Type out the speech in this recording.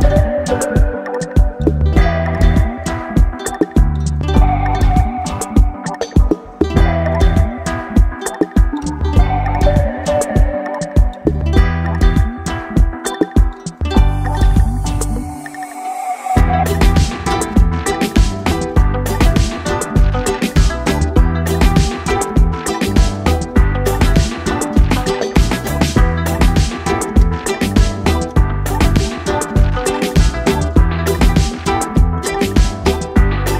(no speech)